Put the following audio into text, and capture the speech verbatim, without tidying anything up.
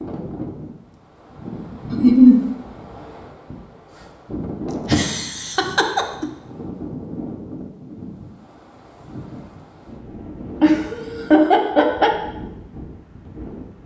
(no speech)